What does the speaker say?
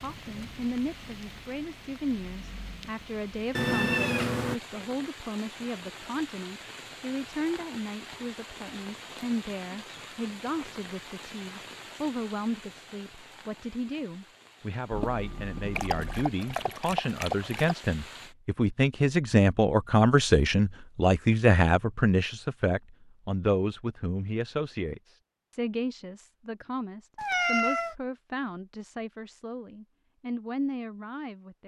Often, in the midst of his greatest souvenirs, after a day of conflict with the whole diplomacy of the continent, he returned at night to his apartment, and there, exhausted with fatigue, overwhelmed with sleep, what did he do? We have a right, and it may be our duty, to caution others against him, if we think his example or conversation likely to have a pernicious effect on those with whom he associates. Sagacious, the calmest, the most profound decipher slowly, and when they arrive with